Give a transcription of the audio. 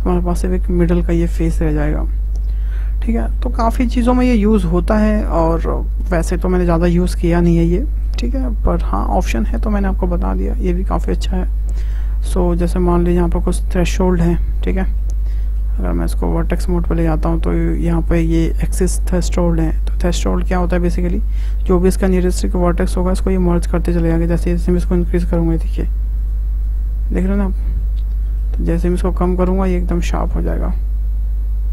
हमारे पास सिर्फ एक मिडल का ये फेस रह जाएगा। ठीक है, तो काफ़ी चीज़ों में ये यूज़ होता है और वैसे तो मैंने ज़्यादा यूज़ किया नहीं है ये। ठीक है, पर हाँ ऑप्शन है तो मैंने आपको बता दिया, ये भी काफ़ी अच्छा है। सो जैसे मान लीजिए यहाँ पर कुछ थ्रेशोल्ड है। ठीक है, अगर मैं इसको वर्टेक्स मोड पर ले जाता हूँ तो यहाँ पे ये एक्सिस थ्रेशोल्ड है। तो थ्रेशोल्ड क्या होता है, बेसिकली जो भी इसका नियरेस्ट वर्टेक्स होगा इसको ये मर्ज करते चले जाएंगे। जैसे जैसे मैं इसको इंक्रीज़ करूँगा, देखिए देख रहे हो ना आप, तो जैसे मैं इसको कम करूँगा ये एकदम शार्प हो जाएगा।